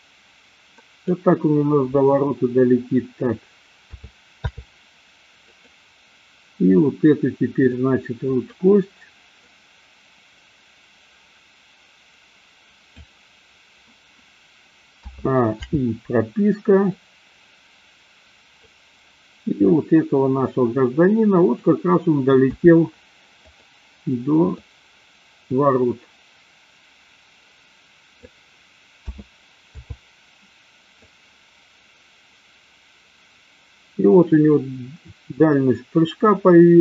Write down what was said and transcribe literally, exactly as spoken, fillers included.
Да так он у нас до ворота долетит так. И вот это теперь, значит, вот кость. А, и прописка. И вот этого нашего гражданина, вот как раз он долетел до ворот. И вот у него дальность прыжка появилась.